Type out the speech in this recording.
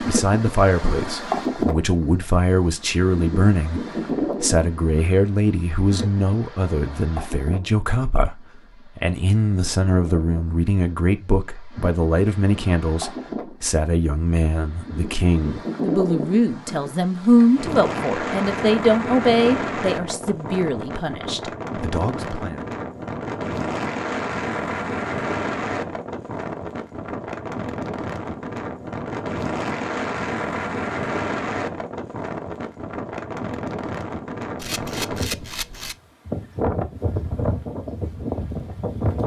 Beside the fireplace, in which a wood fire was cheerily burning, sat a gray-haired lady who was no other than the fairy Jocapa, and in the center of the room, reading a great book by the light of many candles, sat a young man, the king. The Boolooroo tells them whom to vote for, and if they don't obey, they are severely punished. The dog's plan.